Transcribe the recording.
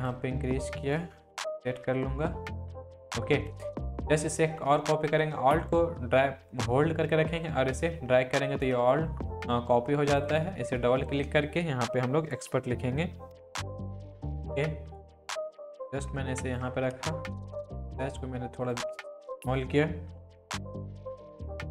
यहाँ पे इंक्रीज किया, सेट कर लूँगा। ओके, जैसे इसे और कॉपी करेंगे, ऑल्ट को ड्रैग होल्ड करके रखेंगे और इसे ड्रैग करेंगे तो ये ऑल कॉपी हो जाता है। इसे डबल क्लिक करके यहाँ पे हम लोग एक्सपर्ट लिखेंगे। ओके, जस्ट मैंने इसे यहाँ पे रखा, टेक्स्ट को मैंने थोड़ा स्मॉल किया।